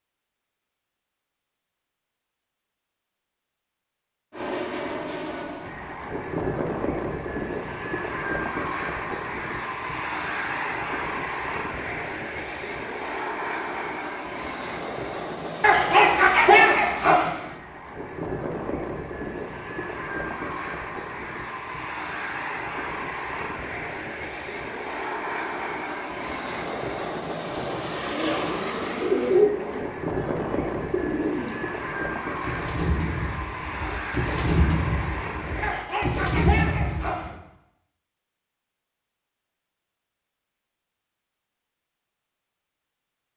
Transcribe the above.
(no speech)